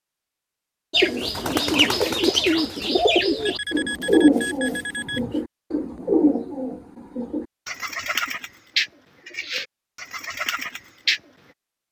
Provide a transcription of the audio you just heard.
(no speech)